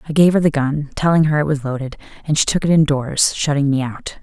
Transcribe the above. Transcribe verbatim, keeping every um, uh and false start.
I gave her the gun, telling her it was loaded, and she took it indoors, shutting me out.